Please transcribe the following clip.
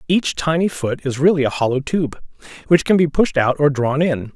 Each tiny foot is really a hollow tube, which can be pushed out or drawn in.